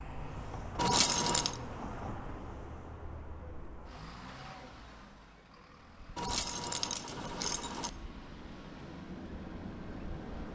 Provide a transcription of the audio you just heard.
(no speech)